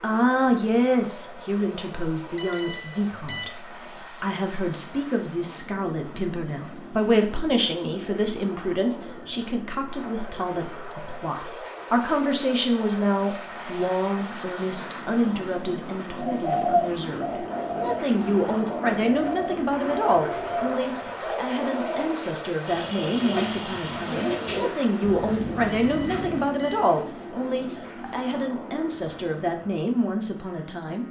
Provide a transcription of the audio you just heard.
"Ah, yes," here interposed the young Vicomte. "I have heard speak of this Scarlet Pimpernel." By way of punishing me for this imprudence, she concocted with Talbot a plot. Our conversation was now long, earnest, uninterrupted, and totally unreserved. "Nothing, you old fright. I know nothing about him at all. Only I had an ancestor of that name once upon a time." "Nothing, you old fright. I know nothing about him at all. Only I had an ancestor of that name once upon a time."